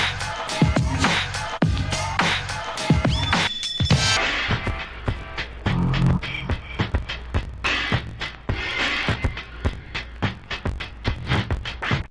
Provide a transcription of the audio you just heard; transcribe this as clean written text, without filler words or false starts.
(no speech)